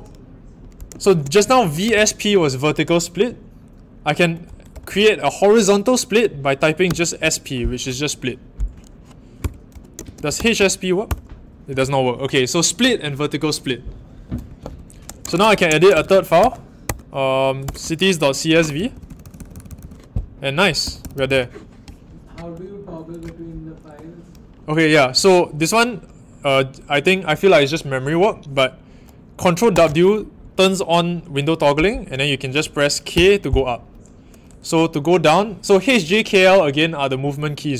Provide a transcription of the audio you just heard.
So just now VSP was vertical split. I can create a horizontal split by typing just SP, which is just split. Does HSP work? It does not work. Okay, so split and vertical split. So now I can edit a third file, cities.csv, and nice, we're there. How do you toggle between the files? Okay, yeah, so this one, I feel like it's just memory work, but Control W turns on window toggling, and then you can just press K to go up. So to go down, so HJKL again are the movement keys.